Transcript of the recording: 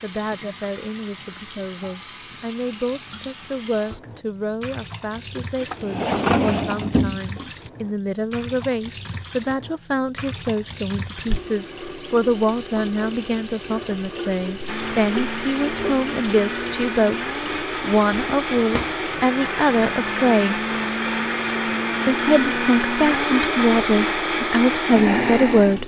The dagger fell invisible. I made both set to work to row as fast as they could for some time. In the middle of the race the badger found his boat going to pieces, for the water now began to soften the clay. Then he went home and built 2 boats, one of wood and the other of clay. The head sunk back into the water without having said a word.